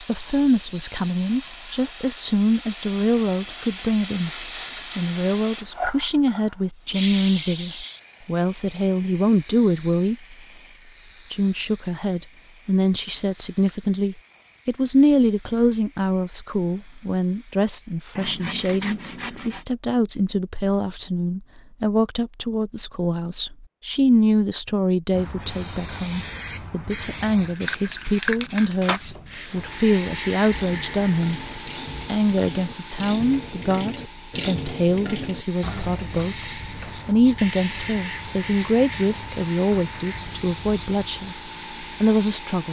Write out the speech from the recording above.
A furnace was coming in just as soon as the railroad could bring it in, and the railroad was pushing ahead with genuine vigor. "Well," said Hale, "he won't do it, will he?" June shook her head, and then she said significantly, "It was nearly the closing hour of school when, dressed and freshly shaven, he stepped out into the pale afternoon and walked up toward the schoolhouse. She knew the story Dave would take back home, the bitter anger that his people and hers would feel at the outrage done him. Anger against the town, the guard, against Hale because he was a part of both, and even against her, taking great risk as he always did to avoid bloodshed. And there was a struggle.